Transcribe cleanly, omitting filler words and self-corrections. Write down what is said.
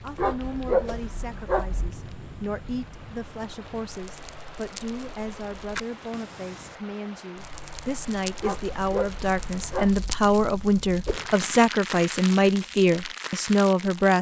Offer no more bloody sacrifices, nor eat the flesh of horses, but do as our brother Boniface commands you. This night is the hour of darkness and the power of winter, of sacrifice and mighty fear. The snow of her breast